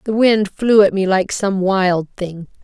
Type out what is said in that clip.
The wind flew at me like some wild thing.